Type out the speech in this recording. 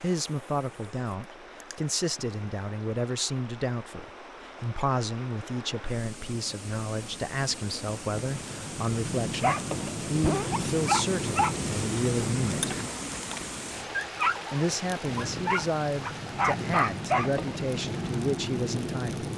His methodical doubt consisted in doubting whatever seemed doubtful, and pausing with each apparent piece of knowledge to ask himself whether, on reflection, he would feel certain that he really knew it. And this happiness he desired to add to the reputation to which he was entitled.